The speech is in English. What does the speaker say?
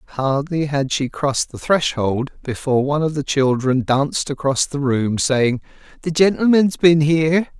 Hardly had she crossed the threshold before one of the children danced across the room, saying, "The gentleman's been here."